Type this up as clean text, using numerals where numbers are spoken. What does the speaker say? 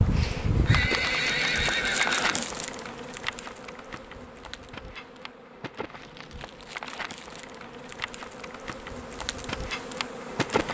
(no speech)